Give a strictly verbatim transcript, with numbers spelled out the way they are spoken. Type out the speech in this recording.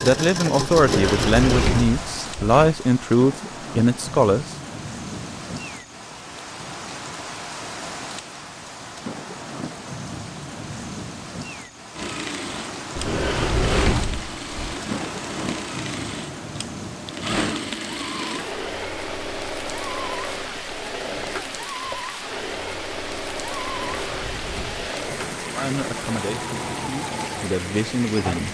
That living authority which language needs lies in truth in its scholars. Accommodation to the vision within.